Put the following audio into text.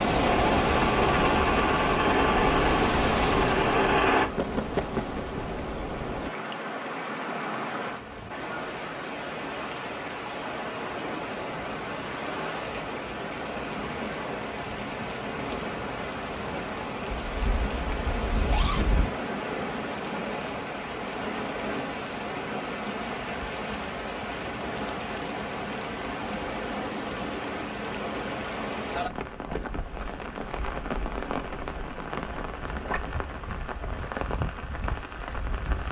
(no speech)